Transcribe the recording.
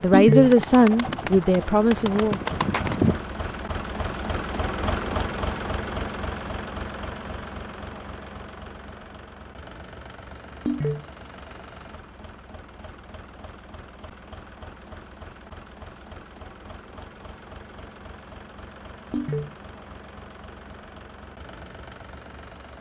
The rise of the sun, with their promise of war.